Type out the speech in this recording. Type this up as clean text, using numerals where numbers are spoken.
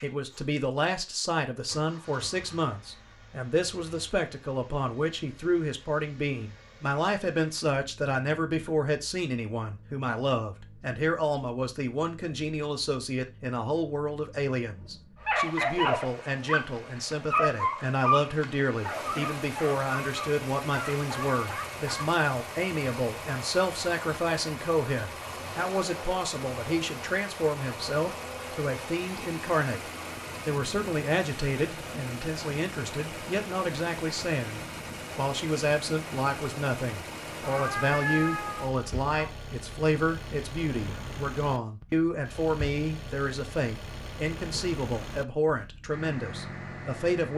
It was to be the last sight of the sun for 6 months, and this was the spectacle upon which he threw his parting beam. My life had been such that I never before had seen anyone whom I loved, and here Alma was the one congenial associate in a whole world of aliens. She was beautiful and gentle and sympathetic, and I loved her dearly, even before I understood what my feelings were. This mild, amiable, and self-sacrificing Kohen, how was it possible that he should transform himself to a fiend incarnate? They were certainly agitated and intensely interested, yet not exactly sad. While she was absent, life was nothing. All its value, all its light, its flavor, its beauty were gone. You and for me, there is a fate, inconceivable, abhorrent, tremendous, a fate of